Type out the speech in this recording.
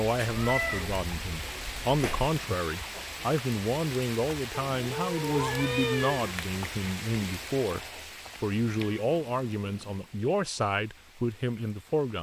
I have not forgotten him. On the contrary, I've been wondering all the time how it was you did not bring him in before, for usually all arguments on your side put him in the foreground.